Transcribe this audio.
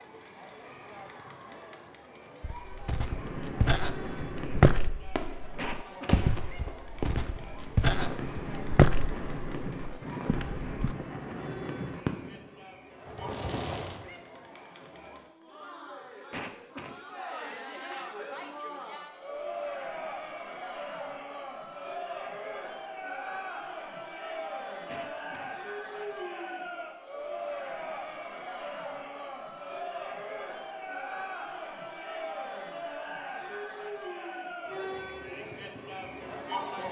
(no speech)